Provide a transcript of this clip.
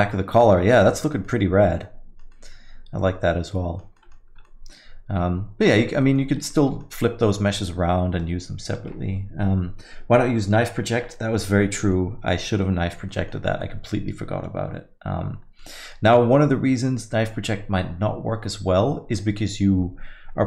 Back of the collar, yeah, that's looking pretty rad. I like that as well. But yeah, I mean, you could still flip those meshes around and use them separately. Why not use knife project? That was very true. I should have knife projected that. I completely forgot about it. Now, one of the reasons knife project might not work as well is because you are